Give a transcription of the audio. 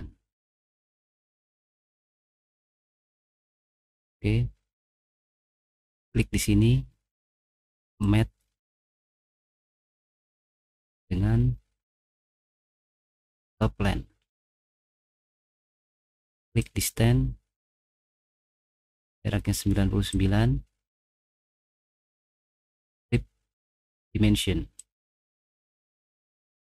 Oke, klik di sini match dengan top plan, klik distance jaraknya 99, flip dimension.